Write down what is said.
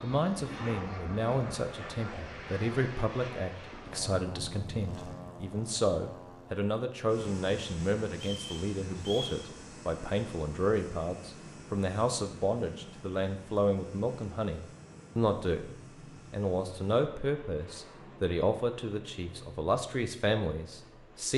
The minds of men were now in such a temper that every public act excited discontent. Even so, had another chosen nation murmured against the leader who brought it, by painful and dreary paths, from the house of bondage to the land flowing with milk and honey, it did not do, and it was to no purpose that he offered to the chiefs of illustrious families